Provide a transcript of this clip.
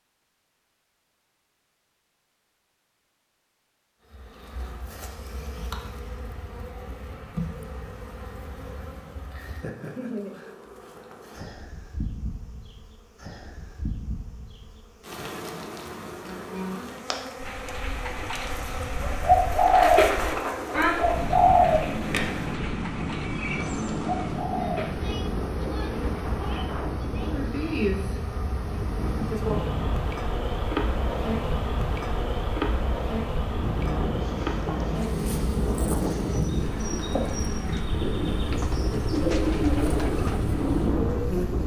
(no speech)